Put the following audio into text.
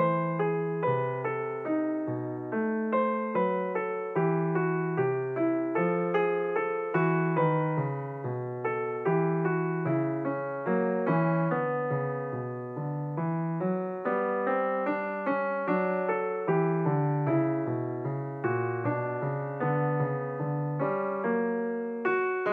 (no speech)